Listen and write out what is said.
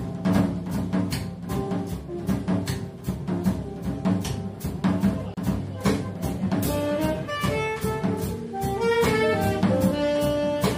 (no speech)